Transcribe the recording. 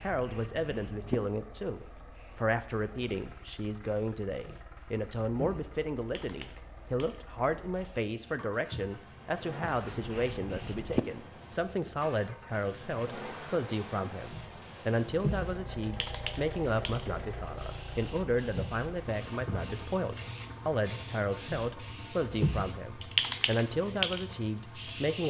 Harold was evidently feeling it too, for after repeating, "She's going today," in a tone more befitting the litany, he looked hard in my face for direction as to how the situation was to be taken. Something solid, Harold felt, was due from him, and until that was achieved, making up must not be thought of, in order that the final effect might not be spoiled. Solid, Harold felt, was due from him, and until that was achieved, making